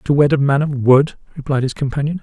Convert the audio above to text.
"To wed a man of wood," replied his companion.